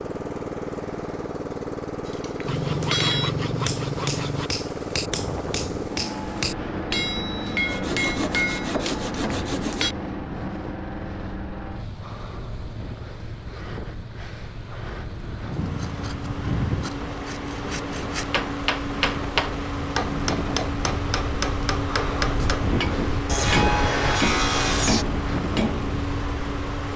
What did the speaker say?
(no speech)